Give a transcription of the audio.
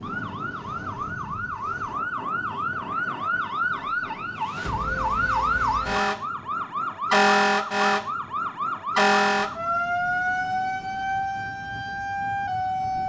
(no speech)